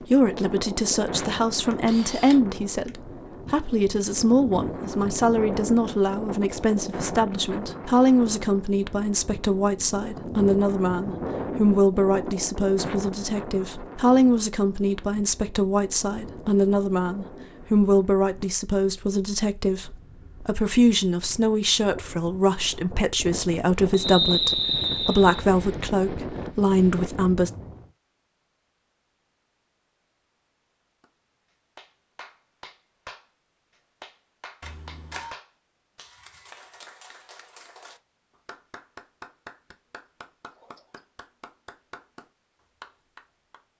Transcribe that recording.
"You're at liberty to search the house from end to end," he said. "Happily it is a small one, as my salary does not allow of an expensive establishment." Tarling was accompanied by Inspector Whiteside and another man, whom Wilbur rightly supposed was a detective. A profusion of snowy shirt frill rushed impetuously out of his doublet. A black velvet cloak, lined with amber